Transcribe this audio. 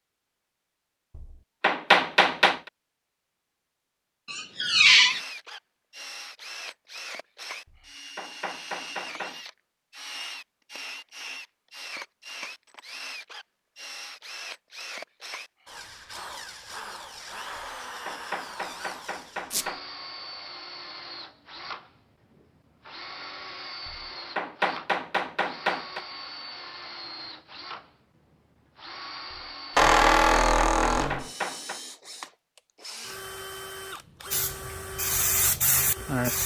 Alright.